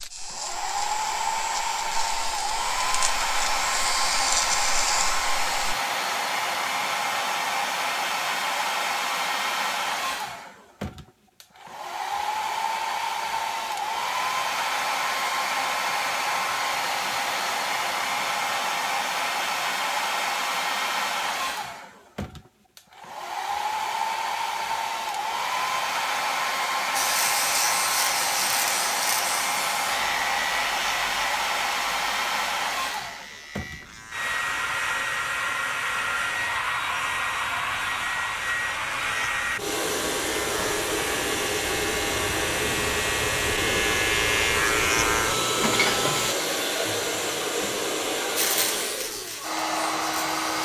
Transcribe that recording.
(no speech)